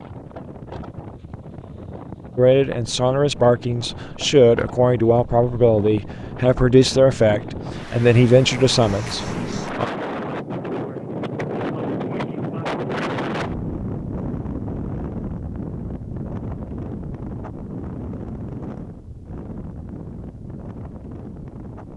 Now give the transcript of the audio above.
Graded and sonorous barkings should, according to all probability, have produced their effect, and then he ventured a summons.